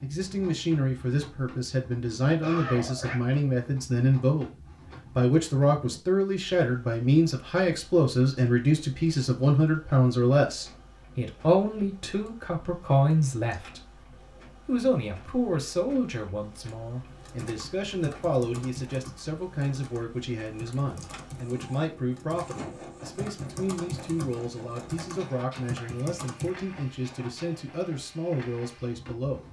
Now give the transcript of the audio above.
Existing machinery for this purpose had been designed on the basis of mining methods then in vogue, by which the rock was thoroughly shattered by means of high explosives and reduced to pieces of 100 pounds or less. He had only 2 copper coins left. He was only a poor soldier once more. In the discussion that followed, he suggested several kinds of work which he had in his mind, and which might prove profitable. The space between these 2 rolls allowed pieces of rock measuring less than 14 inches to descend to other smaller rolls placed below.